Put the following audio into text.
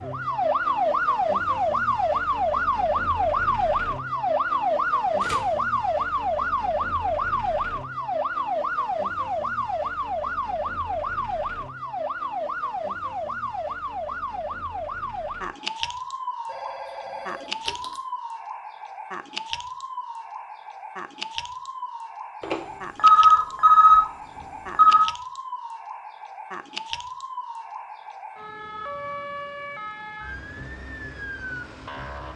(no speech)